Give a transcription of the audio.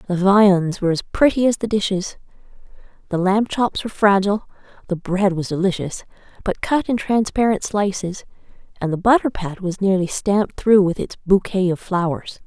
The viands were as pretty as the dishes. The lamb chops were fragile, the bread was delicious, but cut in transparent slices, and the butter pat was nearly stamped through with its bouquet of flowers.